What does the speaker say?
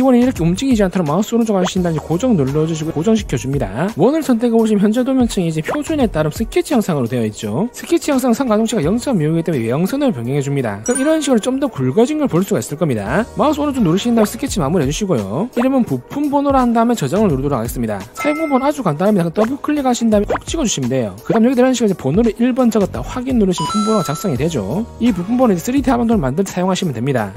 키원이 이렇게 움직이지 않도록 마우스 오른쪽 하신다 이제 고정 눌러주시고 고정시켜줍니다. 원을 선택해보시면 현재 도면층이 이제 표준에 따른 스케치 영상으로 되어 있죠. 스케치 영상 상가동치가 0.25이기 때문에 외형선을 변경해줍니다. 그럼 이런 식으로 좀 더 굵어진 걸 볼 수가 있을 겁니다. 마우스 오른쪽 누르신 다음에 스케치 마무리 해주시고요. 이름은 부품 번호로 한 다음에 저장을 누르도록 하겠습니다. 사용 방법은 아주 간단합니다. 더블 클릭하신 다음에 콕 찍어주시면 돼요. 그 다음 여기 이런 식으로 번호를 1번 적었다 확인 누르시면 부품 번호가 작성이 되죠. 이 부품 번호 3D 합원도를 만들 때 사용하시면 됩니다.